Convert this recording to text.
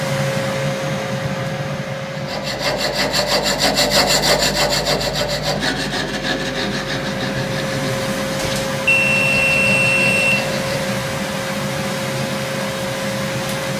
(no speech)